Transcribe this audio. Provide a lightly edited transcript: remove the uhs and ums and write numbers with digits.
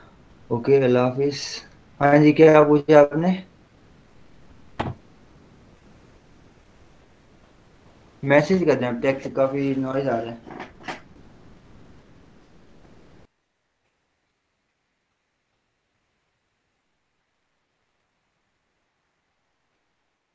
Okay, अल्लाह हाफिज। हाँ जी, क्या पूछा आपने? मैसेज कर दें, टेक्स्ट काफी नॉइज आ रहा है।